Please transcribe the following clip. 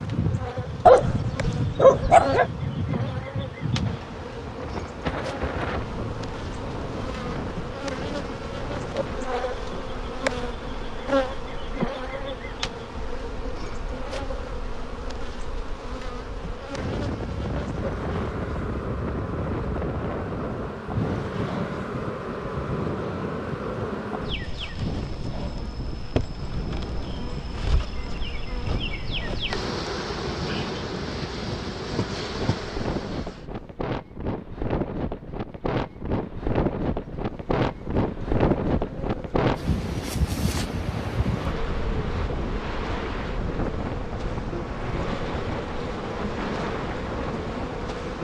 (no speech)